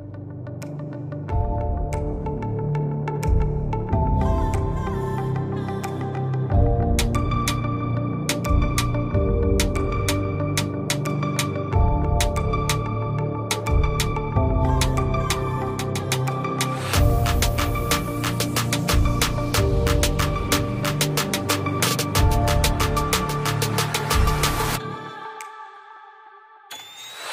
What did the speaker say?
(no speech)